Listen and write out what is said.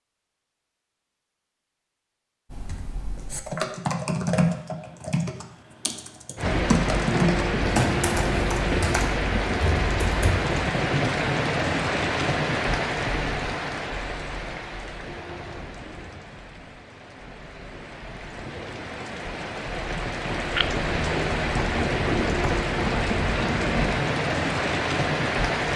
(no speech)